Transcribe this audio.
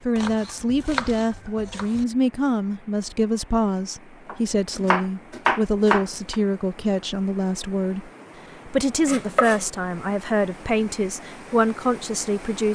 For in that sleep of death what dreams may come must give us pause, he said slowly, with a little satirical catch on the last word. But it isn't the first time I have heard of painters who unconsciously produce